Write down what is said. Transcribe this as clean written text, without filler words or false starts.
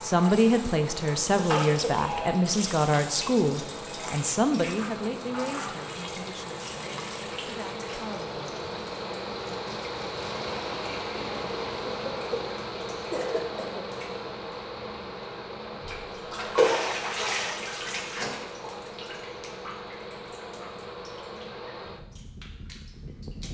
Somebody had placed her several years back at Mrs. Goddard's school, and somebody had lately raised her.